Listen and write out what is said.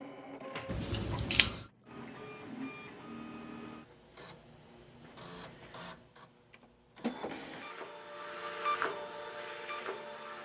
(no speech)